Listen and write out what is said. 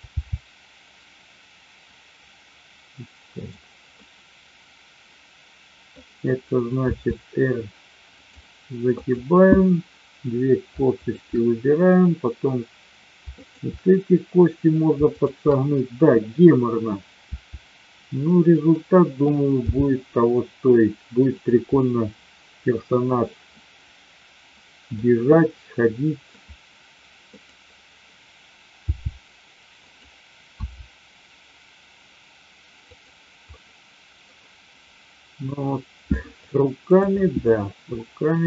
Это значит R загибаем, 2 косточки выбираем, потом вот эти кости можно подсогнуть. Да, геморно. Ну, результат, думаю, будет того стоить. Будет прикольно персонаж бежать, ходить. Но вот с руками, да, с руками.